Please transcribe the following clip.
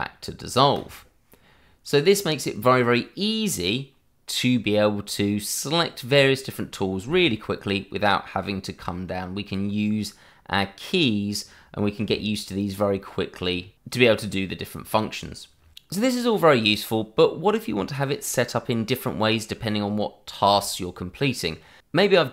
back to dissolve. So this makes it very, very easy to be able to select various different tools really quickly without having to come down. We can use our keys and we can get used to these very quickly to be able to do the different functions. So this is all very useful, but what if you want to have it set up in different ways depending on what tasks you're completing? Maybe I've